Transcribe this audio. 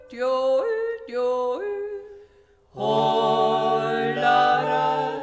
(no speech)